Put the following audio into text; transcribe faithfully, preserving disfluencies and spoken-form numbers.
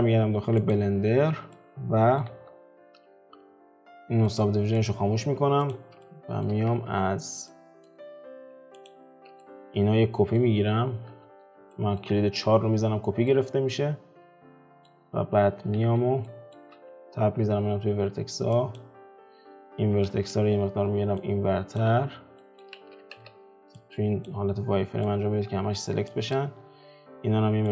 میارم داخل بلندر و این ساب دیویژنش رو خاموش میکنم و میام از اینا یک کپی میگیرم. من کلید چهار رو میزنم کپی گرفته میشه و بعد میام و تب میزنم میام توی ورتکس ها. این ورتکس ها رو یه مقدار میارم این ورتر توی این حالت وای فریم انجام بدید که همش سلکت بشن. اینا هم